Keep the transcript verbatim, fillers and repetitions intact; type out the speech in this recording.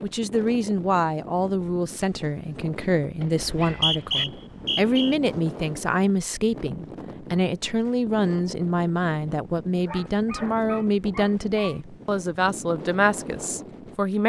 which is the reason why all the rules center and concur in this one article. Every minute methinks I am escaping, and it eternally runs in my mind that what may be done tomorrow may be done today. As a vassal of Damascus, for he